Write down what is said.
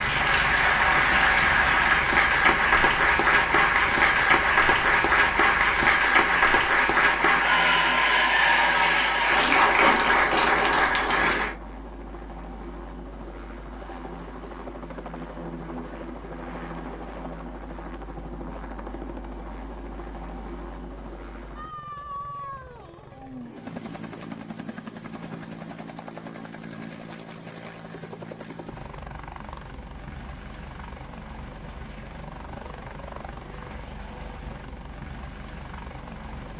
(no speech)